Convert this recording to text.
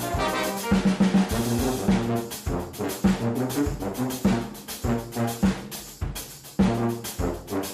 (no speech)